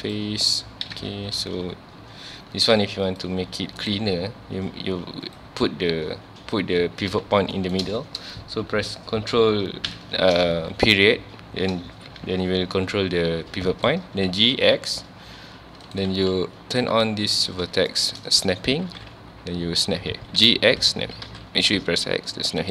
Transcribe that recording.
face. Okay, so this one, if you want to make it cleaner, you put the pivot point in the middle. So press Control period, then you will control the pivot point, then G, X, then you turn on this vertex snapping, then you snap here, G, X, snap. Make sure you press X to snap here.